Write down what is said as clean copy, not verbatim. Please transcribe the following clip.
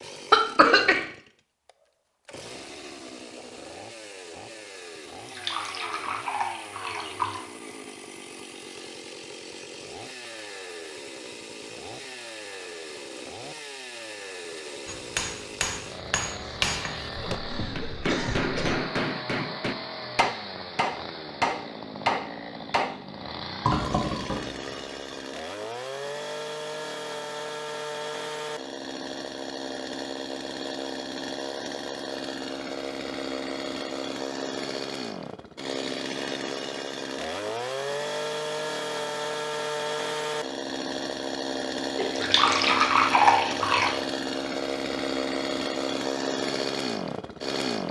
(no speech)